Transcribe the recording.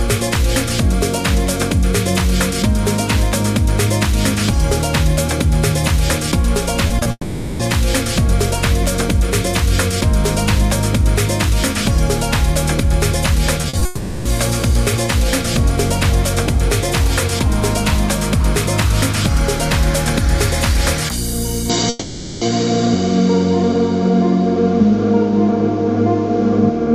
(no speech)